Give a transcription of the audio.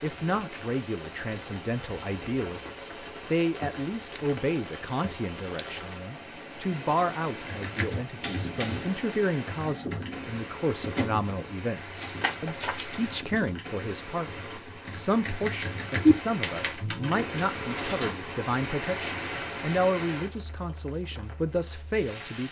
If not regular transcendental idealists, they at least obey the Kantian direction to bar out ideal entities from interfering causally in the course of phenomenal events, each caring for his part. Some portion of some of us might not be covered with divine protection, and our religious consolation would thus fail to be